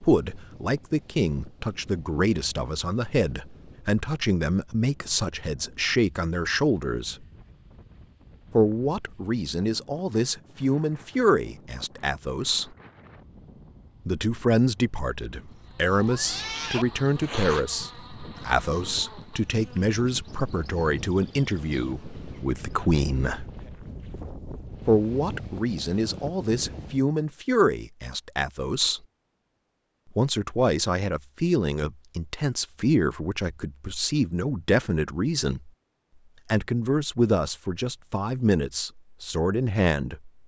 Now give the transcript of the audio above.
would, like the King, touch the greatest of us on the head, and touching them make such heads shake on their shoulders." "For what reason is all this fume and fury?" asked Athos. The two friends departed, Aramis to return to Paris, Athos to take measures preparatory to an interview with the queen. "For what reason is all this fume and fury?" asked Athos. "Once or twice I had a feeling of intense fear for which I could perceive no definite reason. And converse with us for just 5 minutes, sword in hand,